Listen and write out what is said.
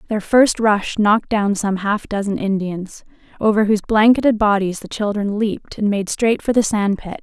Their first rush knocked down some half-dozen Indians, over whose blanketed bodies the children leaped and made straight for the sand pit,